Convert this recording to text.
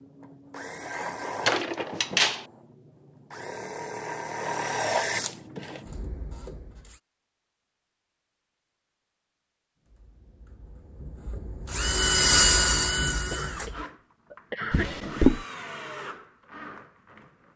(no speech)